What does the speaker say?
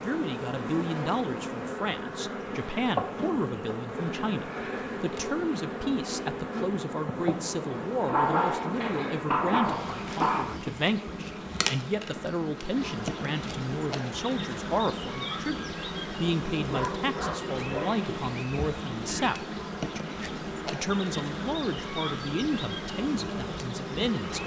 Germany got $1 billion from France, Japan $250 million from China. The terms of peace at the close of our Great Civil War were the most liberal ever granted by conqueror to vanquish, and yet the federal pensions granted to northern soldiers are a form of tribute, being paid by taxes falling alike upon the North and the South, which determines a large part of the income of tens of thousands of men in this